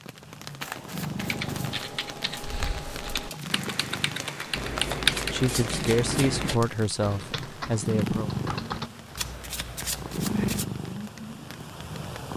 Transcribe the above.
She could scarcely support herself as they approached.